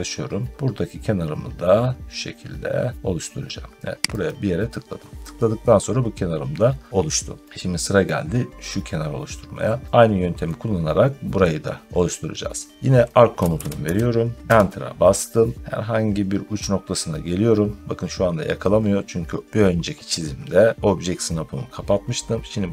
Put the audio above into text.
açıyorum. Buradaki kenarımı da şu şekilde oluşturacağım. Evet, buraya bir yere tıkladım. Tıkladıktan sonra bu kenarım da oluştu. Şimdi sıra geldi şu kenar oluşturmaya. Aynı yöntemi kullanarak burayı da oluşturacağız. Yine arc komutunu veriyorum. Enter'a bastım. Herhangi bir uç noktasına geliyorum. Bakın şu anda yakalamıyor çünkü bir önceki çizimde Object Snap'ımı kapatmıştım. Şimdi